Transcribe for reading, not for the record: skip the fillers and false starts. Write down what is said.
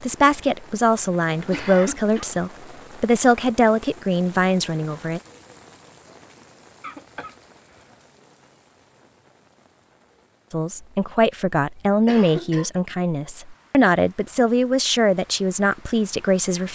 This basket was also lined with rose-colored silk, but the silk had delicate green vines running over it. And quite forgot Eleanor Mayhew's unkindness. Nodded, but Sylvia was sure that she was not pleased at Grace's refusal.